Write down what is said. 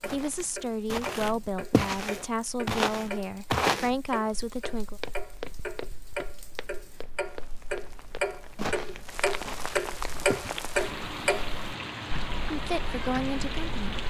He was a sturdy, well-built lad with tousled yellow hair, frank eyes with a twinkle. And fit for going into company.